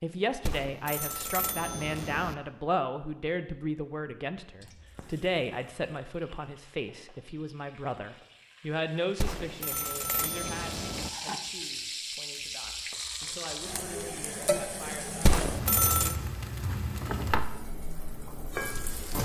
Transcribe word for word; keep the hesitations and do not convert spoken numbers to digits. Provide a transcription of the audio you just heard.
If yesterday I'd have struck that man down at a blow who dared to breathe a word against her, today I'd set my foot upon his face if he was my brother. You had no suspicion of me, neither had and she, pointing to Doc, until I whispered in her ear and set fire to